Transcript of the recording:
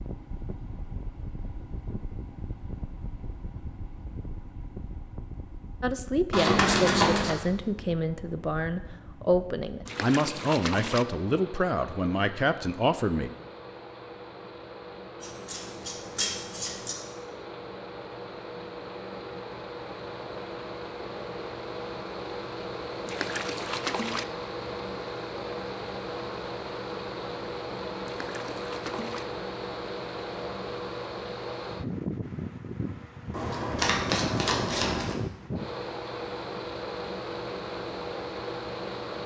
Not asleep yet, said to the peasant who came into the barn, opening it. I must own I felt a little proud when my captain offered me.